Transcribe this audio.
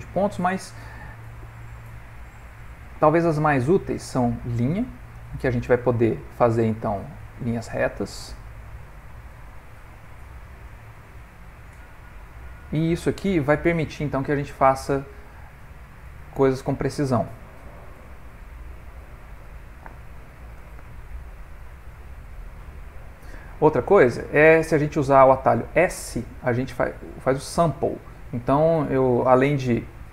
pontos, mas talvez as mais úteis são linha, que a gente vai poder fazer então linhas retas. E isso aqui vai permitir então que a gente faça coisas com precisão. Outra coisa é se a gente usar o atalho S, a gente faz o sample. Então, além de